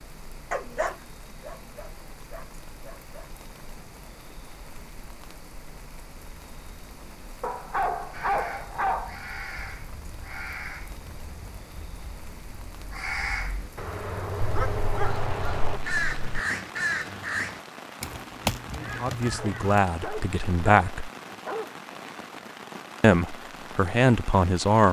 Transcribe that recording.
Obviously glad to get him back. Her hand upon his arm.